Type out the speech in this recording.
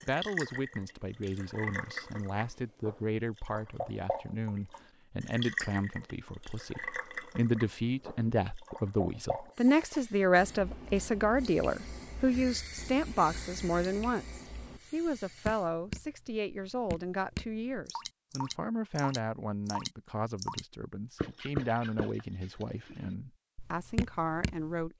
The battle was witnessed by Grazy's owners and lasted the greater part of the afternoon and ended triumphantly for Pussy in the defeat and death of the weasel. The next is the arrest of a cigar dealer who used stamp boxes more than once. He was a fellow 68 years old and got 2 years. When the farmer found out one night the cause of the disturbance, he came down and awakened his wife and passing car and wrote